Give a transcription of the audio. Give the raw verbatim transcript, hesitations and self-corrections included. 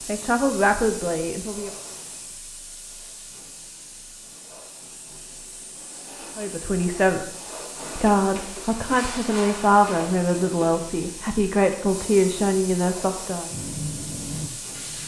They travel rapidly until the October twenty-seventh. God, our kind Heavenly Father, murmured little Elsie, happy grateful tears shining in their soft eyes.